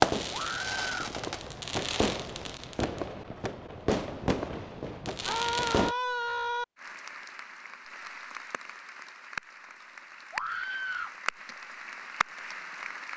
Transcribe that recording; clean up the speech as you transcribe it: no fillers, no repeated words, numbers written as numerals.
(no speech)